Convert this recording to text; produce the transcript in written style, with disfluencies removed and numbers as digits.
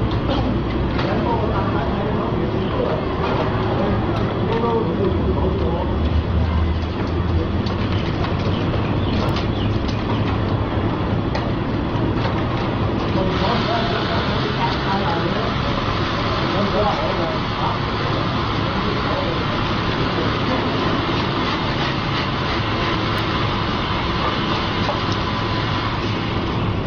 (no speech)